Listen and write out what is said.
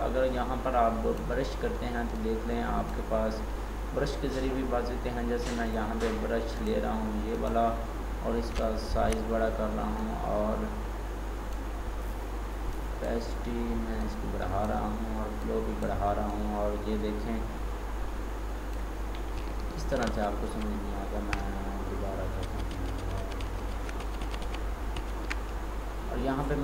अगर यहाँ पर आप ब्रश करते हैं तो देख लें आपके पास ब्रश के ज़रिए भी बात होते हैं। जैसे मैं यहाँ पे ब्रश ले रहा हूँ ये वाला और इसका साइज़ बड़ा कर रहा हूँ और पेस्टी मैं इसको बढ़ा रहा हूँ और फ्लो भी बढ़ा रहा हूँ। और ये देखें इस तरह से आपको समझ नहीं आता। मैं दोबारा करता हूँ और यहाँ पे